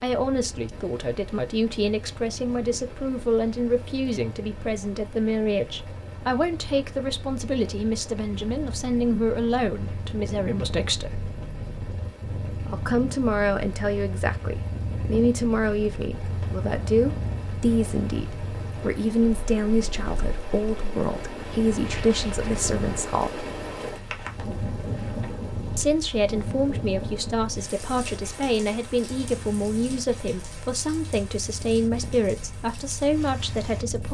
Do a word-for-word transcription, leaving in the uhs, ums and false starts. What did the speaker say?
I honestly thought I did my duty in expressing my disapproval and in refusing to be present at the marriage. I won't take the responsibility, Mister Benjamin, of sending her alone to Miserrimus Dexter. I'll come tomorrow and tell you exactly. Maybe tomorrow evening. Will that do? These, indeed, were even in Stanley's childhood old-world, hazy traditions of the servants' hall. Since she had informed me of Eustace's departure to Spain, I had been eager for more news of him, for something to sustain my spirits, after so much that had disappointed